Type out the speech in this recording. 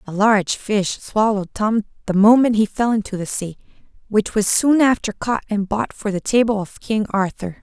A large fish swallowed Tom the moment he fell into the sea, which was soon after caught and brought for the table of King Arthur.